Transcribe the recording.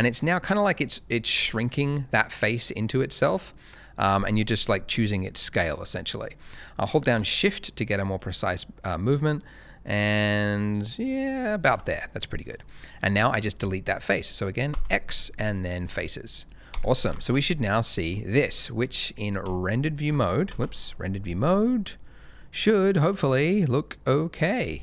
And it's now kind of like it's shrinking that face into itself. And you're just like choosing its scale essentially. I'll hold down Shift to get a more precise movement. And yeah, about there. That's pretty good. And now I just delete that face. So again, X and then faces. Awesome. So we should now see this, which in rendered view mode, rendered view mode should hopefully look okay.